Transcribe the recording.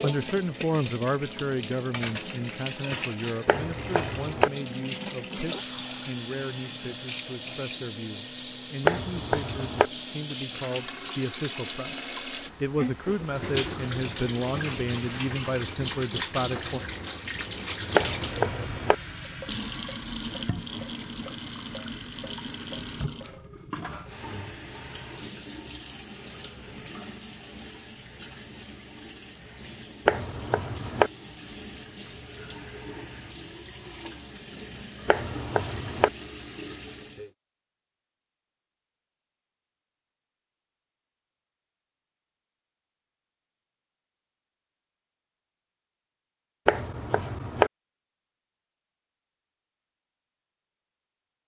Under certain forms of arbitrary government in continental Europe, ministers once made use of pitched and rare newspapers to express their views, and these newspapers came to be called the official press. It was a crude method and has been long abandoned even by the simpler despotic forms.